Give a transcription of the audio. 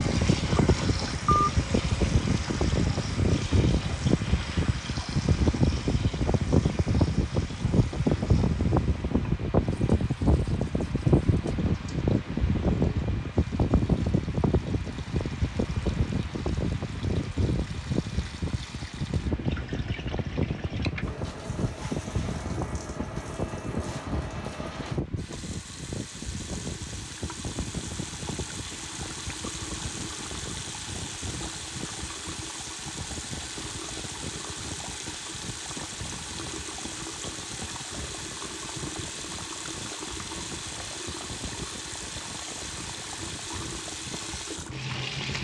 (no speech)